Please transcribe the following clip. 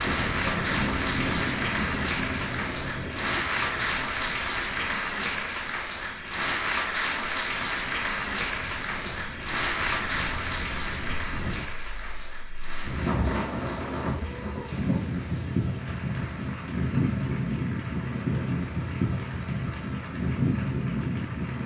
(no speech)